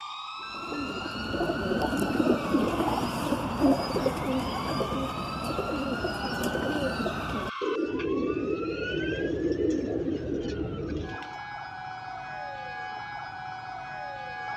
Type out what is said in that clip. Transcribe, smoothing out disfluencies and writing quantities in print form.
(no speech)